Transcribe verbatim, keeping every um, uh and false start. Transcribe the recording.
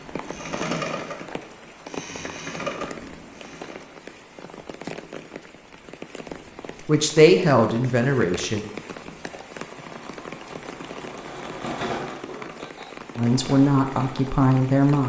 which they held in veneration. Minds were not occupying their minds.